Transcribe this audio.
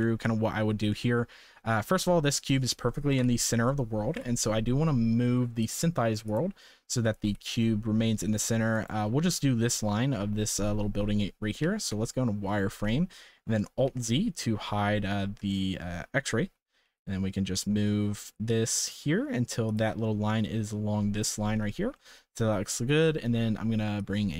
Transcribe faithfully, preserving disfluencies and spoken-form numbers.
through kind of what I would do here. Uh, first of all, this cube is perfectly in the center of the world, and so I do want to move the synthesize world so that the cube remains in the center. Uh, we'll just do this line of this uh, little building right here. So let's go into wireframe and then Alt Z to hide uh, the uh, X-ray. And then we can just move this here until that little line is along this line right here. So that looks good. And then I'm going to bring